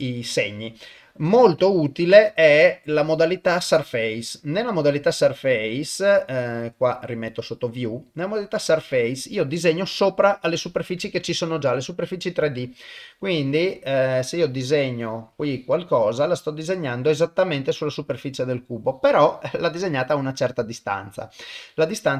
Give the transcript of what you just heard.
i segni. Molto utile è la modalità Surface. Nella modalità Surface, qua rimetto sotto View, nella modalità Surface io disegno sopra alle superfici che ci sono già, le superfici 3D. Quindi se io disegno qui qualcosa, la sto disegnando esattamente sulla superficie del cubo, però l'ha disegnata a una certa distanza. La distanza